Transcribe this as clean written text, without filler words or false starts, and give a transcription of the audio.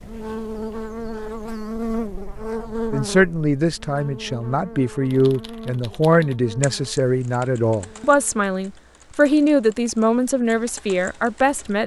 And certainly this time it shall not be for you, and the horn it is necessary not at all. Was smiling, for he knew that these moments of nervous fear are best met